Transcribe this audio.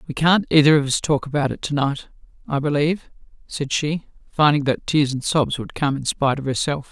"We can't either of us talk about it tonight, I believe," said she, finding that tears and sobs would come in spite of herself.